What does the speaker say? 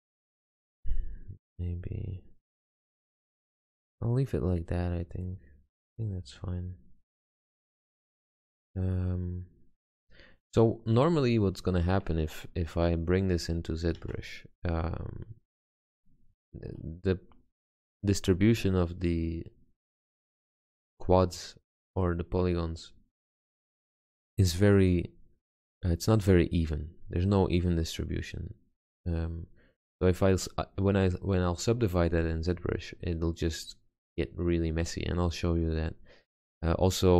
Maybe I'll leave it like that. I think that's fine. So normally what's gonna happen if I bring this into ZBrush, the distribution of the quads or the polygons is very it's not very even. There's no even distribution. So if when I'll subdivide that in ZBrush, it'll just get really messy, and I'll show you that. Also